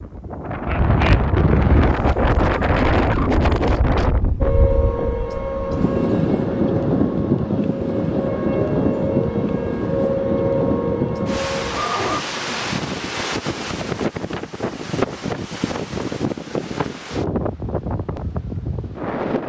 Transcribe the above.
(no speech)